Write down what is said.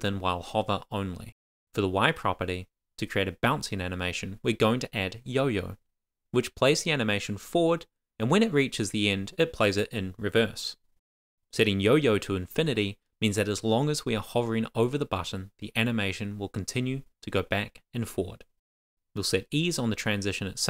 than while hover only. For the Y property, to create a bouncing animation, we're going to add yo-yo, which plays the animation forward, and when it reaches the end, it plays it in reverse. Setting yo-yo to infinity means that as long as we are hovering over the button, the animation will continue to go back and forward. We'll set ease on the transition itself